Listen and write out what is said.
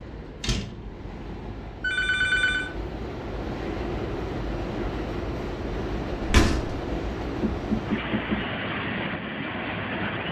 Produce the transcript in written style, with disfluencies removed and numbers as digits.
(no speech)